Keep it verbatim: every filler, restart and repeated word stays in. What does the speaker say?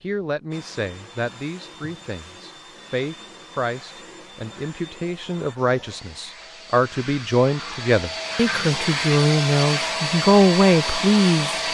Here let me say that these three things, faith, Christ, and imputation of righteousness, are to be joined together. Take her to Julia Mills. Go away, please.